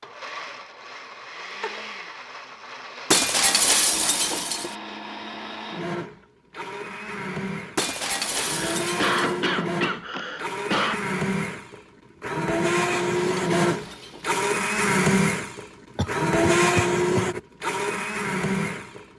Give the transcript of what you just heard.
(no speech)